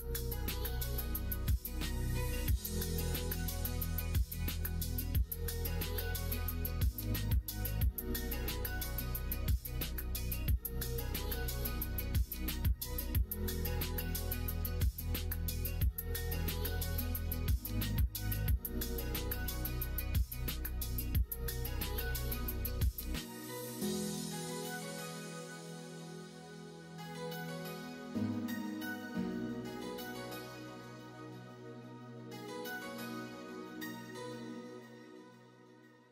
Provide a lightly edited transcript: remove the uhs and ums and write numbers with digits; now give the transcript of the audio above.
(no speech)